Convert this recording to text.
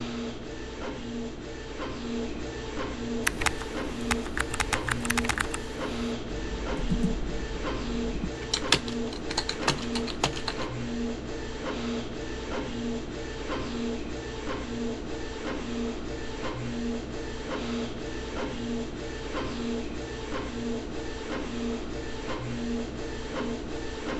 (no speech)